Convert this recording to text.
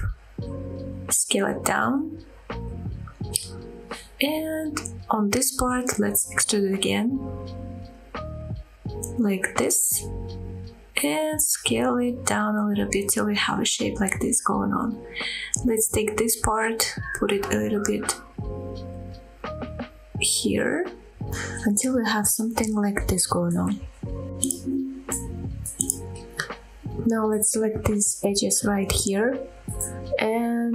scale it down. And on this part, let's extrude it again, like this, and scale it down a little bit till we have a shape like this going on. Let's take this part, put it a little bit here, until we have something like this going on. Now let's select these edges right here, and